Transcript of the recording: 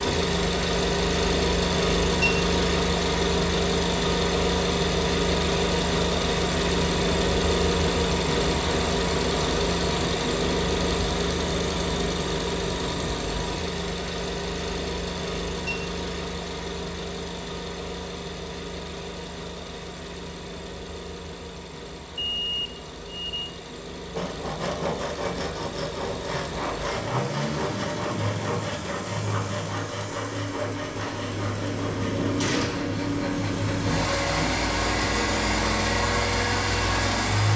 (no speech)